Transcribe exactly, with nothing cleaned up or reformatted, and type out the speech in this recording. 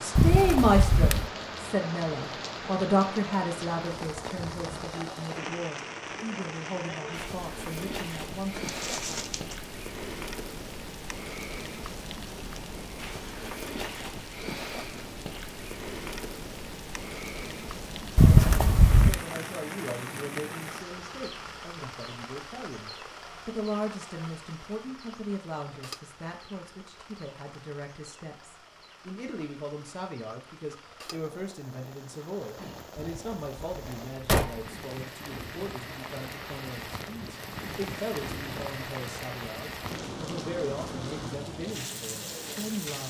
"Stay, Maestro," said Nello, while the doctor had his lathered face turned towards the booth near the door, eagerly holding out his box and reaching out one foot. But the largest and most important company of loungers was that towards which Tito had to direct his steps. In Italy we call them Savoyards because they were first invented in Savoy, and it's not my fault if you managed to like swallow two of the quarters to be found at the corner of the streets. Big fellas who call themselves Savoyards, although very often they never been in Savoy. Then love,